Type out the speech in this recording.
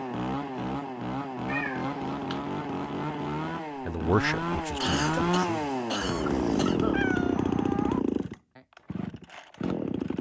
And the worship, which is going to come true.